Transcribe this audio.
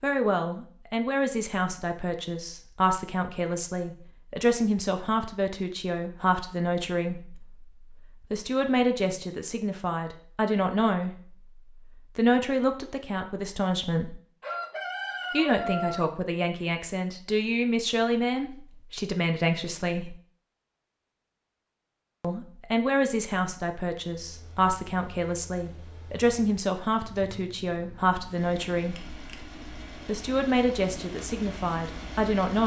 "Very well. And where is this house that I purchase?" asked the Count carelessly, addressing himself half to Bertuccio, half to the notary. The steward made a gesture that signified, "I do not know." The notary looked at the Count with astonishment. "You don't think I talk with a Yankee accent, do you, Miss Shirley, ma'am?" she demanded anxiously. "And where is this house that I purchase?" asked the Count carelessly, addressing himself half to Bertuccio, half to the notary. The steward made a gesture that signified, "I do not know."